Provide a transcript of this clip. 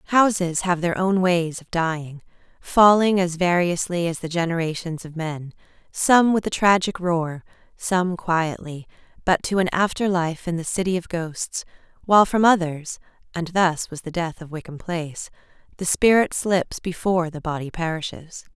Houses have their own ways of dying, falling as variously as the generations of men, some with a tragic roar, some quietly, but to an afterlife in the city of ghosts, while from others, and thus was the death of Wickham Place, the spirit slips before the body perishes.